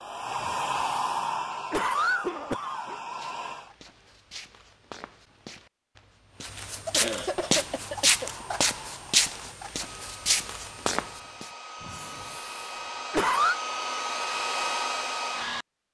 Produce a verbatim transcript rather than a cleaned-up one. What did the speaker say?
(no speech)